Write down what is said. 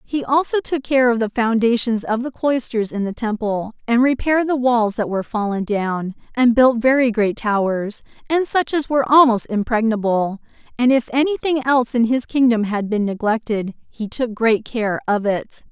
He also took care of the foundations of the cloisters in the temple, and repaired the walls that were fallen down, and built very great towers, and such as were almost impregnable. And if anything else in his kingdom had been neglected, he took great care of it.